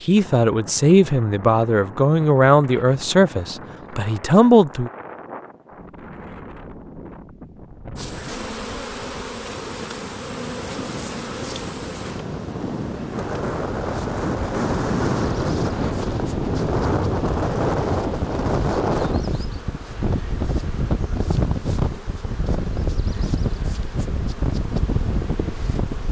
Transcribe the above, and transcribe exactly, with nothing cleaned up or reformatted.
He thought it would save him the bother of going around the Earth's surface, but he tumbled through.